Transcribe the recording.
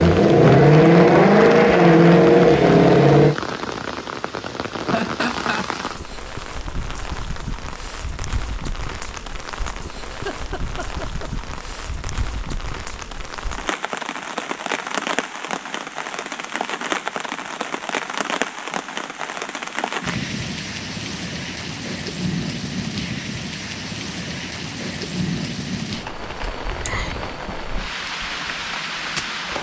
(no speech)